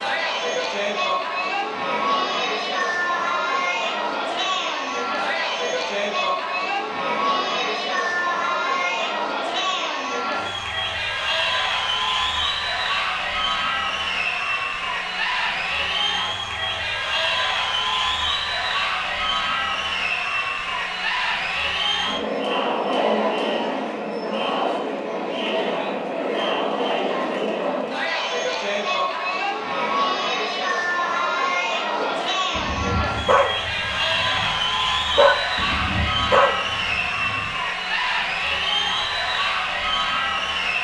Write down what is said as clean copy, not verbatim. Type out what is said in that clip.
(no speech)